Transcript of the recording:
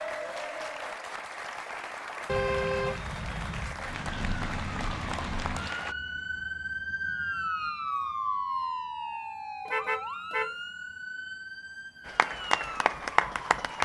(no speech)